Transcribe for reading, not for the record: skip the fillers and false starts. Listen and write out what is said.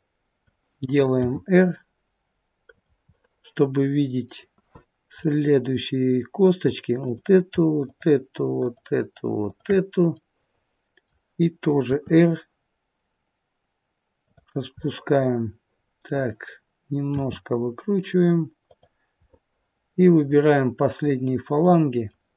Делаем R, чтобы видеть следующие косточки. Вот эту, вот эту, вот эту, вот эту. И тоже R. Распускаем. Так, немножко выкручиваем. И выбираем последние фаланги.